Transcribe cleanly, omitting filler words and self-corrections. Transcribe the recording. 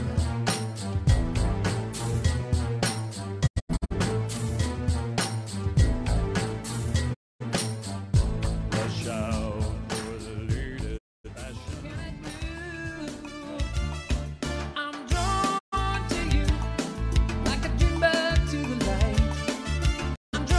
(no speech)